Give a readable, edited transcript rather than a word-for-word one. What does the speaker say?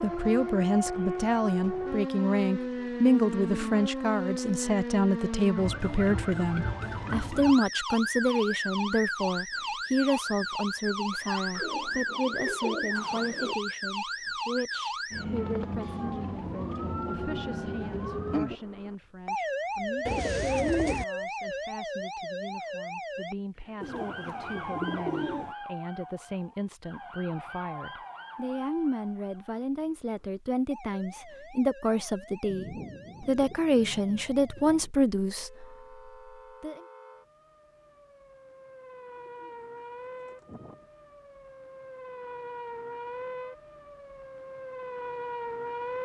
The Preobrazhensk battalion, breaking rank, mingled with the French guards and sat down at the tables prepared for them. After much consideration, therefore, he resolved on serving Sarah, but with a certain qualification, which we will presently refer to. Officious hands, Russian and French, immediately crossed and fastened it to the uniform, the beam passed over the two holding men, and at the same instant, Brion fired. The young man read Valentine's letter 20 times in the course of the day. The decoration should at once produce